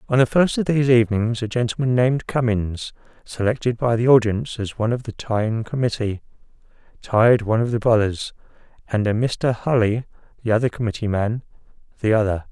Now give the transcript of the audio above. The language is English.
On the first of these evenings, a gentleman named Cummins, selected by the audience as one of the tying committee, tied one of the brothers, and a Mr. Hully, the other committee man, the other.